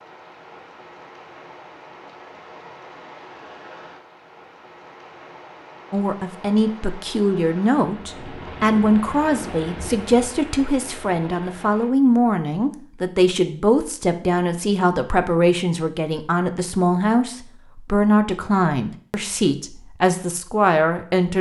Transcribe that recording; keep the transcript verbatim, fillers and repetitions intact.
or of any peculiar note, and when Crosby suggested to his friend on the following morning that they should both step down and see how the preparations were getting on at the small house, Bernard declined her seat as the squire entered